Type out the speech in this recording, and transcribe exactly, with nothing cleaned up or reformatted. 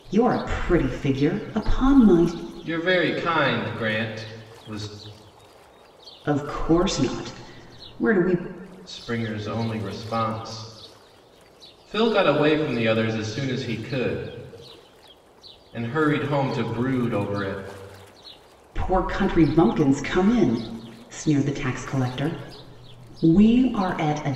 You're a pretty figure. Upon my... You're very kind, Grant. Was... Of course not. Where do we... Springer's only response. Phil got away from the others as soon as he could, and hurried home to brood over it. Poor country bumpkins come in, sneered the tax collector. We are at a